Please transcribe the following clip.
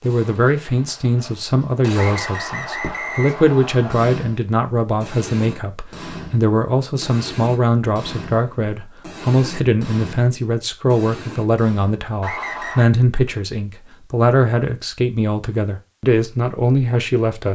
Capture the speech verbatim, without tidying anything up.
They were the very faint stains of some other yellow substance, a liquid which had dried and did not rub off as the makeup, and there were also some small round drops of dark red, almost hidden in the fancy red scrollwork of the lettering on the towel. Lantern Pictures, Incorporated. The latter had escaped me altogether. It is, not only has she left us,